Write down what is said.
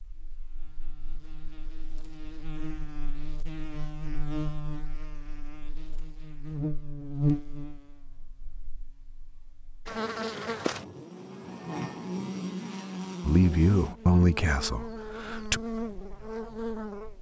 Leave you only castle.